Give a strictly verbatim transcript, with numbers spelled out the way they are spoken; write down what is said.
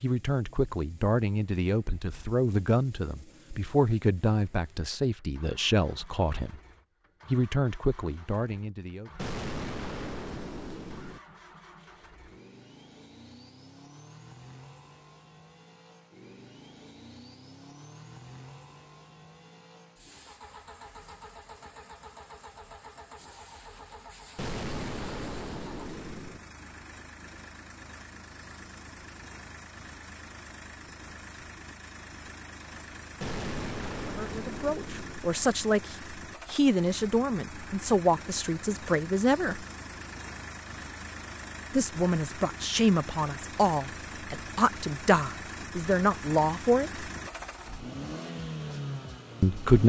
He returned quickly, darting into the open to throw the gun to them. Before he could dive back to safety, the shells caught him. He returned quickly, darting into the open. With a brooch, or such like heathenish adornment, and so walk the streets as brave as ever. This woman has brought shame upon us all, and ought to die. Is there not law for it? Could